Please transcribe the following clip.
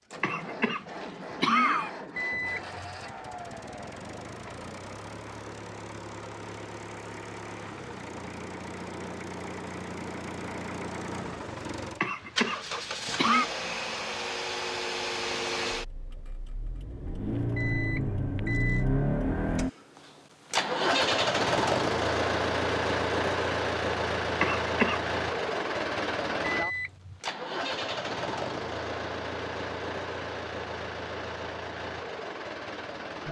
(no speech)